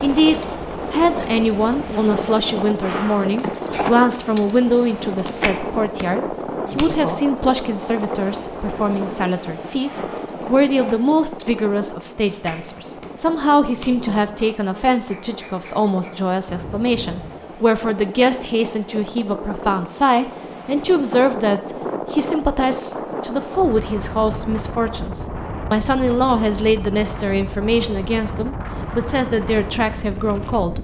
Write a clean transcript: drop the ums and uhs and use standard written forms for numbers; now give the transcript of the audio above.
Indeed, had anyone, on a slushy winter's morning, glanced from a window into the said courtyard, he would have seen Plushkin's servitors performing salutary feats worthy of the most vigorous of stage dancers. Somehow he seemed to have taken a fancy to Chichikov's almost joyous exclamation, wherefore the guest hastened to heave a profound sigh and to observe that he sympathized to the full with his host's misfortunes. My son-in-law has laid the necessary information against them, but says that their tracks have grown cold,